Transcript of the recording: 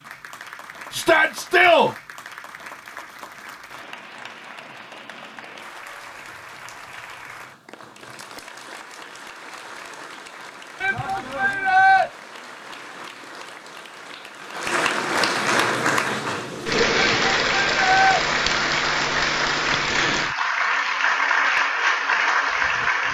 Stand still!